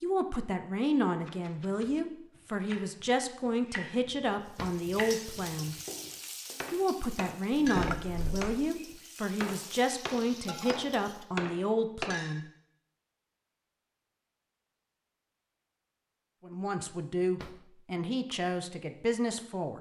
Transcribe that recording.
You won't put that rein on again, will you? For he was just going to hitch it up on the old plan. You won't put that rein on again, will you? For he was just going to hitch it up on the old plan. When once would do, and he chose to get business forward.